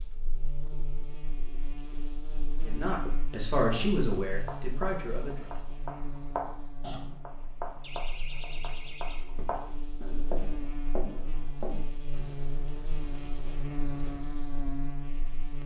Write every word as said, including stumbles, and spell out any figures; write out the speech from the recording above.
and not, as far as she was aware, deprived her of a drink.